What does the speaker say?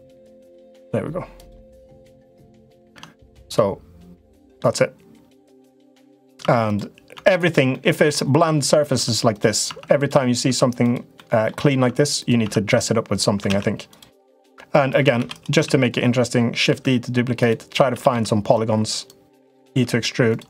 There we go. So that's it. And everything, if there's bland surfaces like this, every time you see something clean like this, you need to dress it up with something, I think. And again, just to make it interesting, Shift-D to duplicate, try to find some polygons, E to extrude.